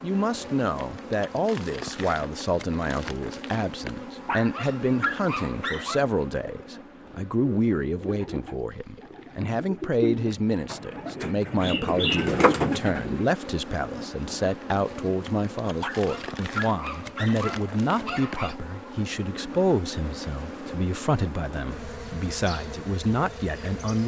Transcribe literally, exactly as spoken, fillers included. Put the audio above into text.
You must know that all this while the Sultan my uncle was absent, and had been hunting for several days. I grew weary of waiting for him, and having prayed his ministers to make my apology at his return, left his palace and set out towards my father's fort with wine, and that it would not be proper he should expose himself to be affronted by them. Besides, it was not yet an un